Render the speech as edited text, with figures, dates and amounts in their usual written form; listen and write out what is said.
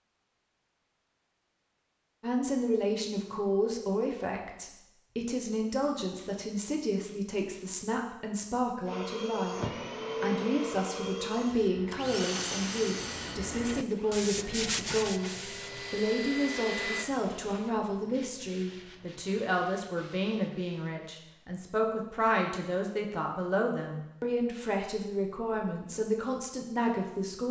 And in the relation of cause or effect, it is an indulgence that insidiously takes the snap and sparkle out of life, and leaves us for the time being colourless and weak, dismissing the boy with a piece of gold. The lady resolved herself to unravel the mystery. The 2 eldest were vain of being rich, and spoke with pride to those they thought below them. And fret of the requirements and the constant nag of the school